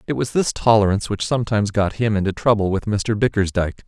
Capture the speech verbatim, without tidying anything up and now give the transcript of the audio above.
It was this tolerance which sometimes got him into trouble with Mister Bickersdyke.